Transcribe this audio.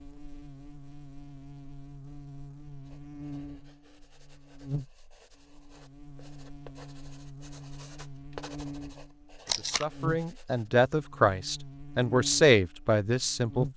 The suffering and death of Christ, and were saved by this simple